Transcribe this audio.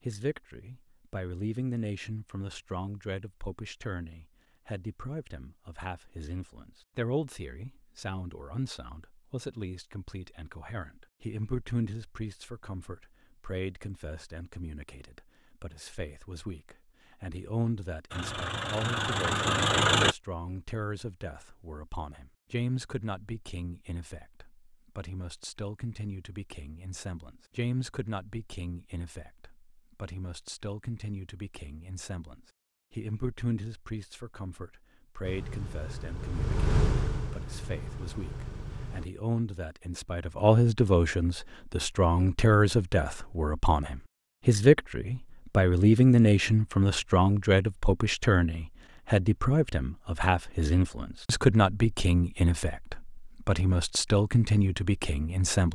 His victory, by relieving the nation from the strong dread of popish tyranny, had deprived him of half his influence. Their old theory, sound or unsound, was at least complete and coherent. He importuned his priests for comfort, prayed, confessed, and communicated, but his faith was weak, and he owned that, in spite of all his devotion, the strong terrors of death were upon him. James could not be king in effect, but he must still continue to be king in semblance. James could not be king in effect, but he must still continue to be king in semblance. He importuned his priests for comfort, prayed, confessed, and communicated, but his faith was weak, and he owned that, in spite of all his devotions, the strong terrors of death were upon him. His victory, by relieving the nation from the strong dread of popish tyranny, had deprived him of half his influence. James could not be king in effect, but he must still continue to be king in semblance.